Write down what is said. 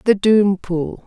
The Doom Pool.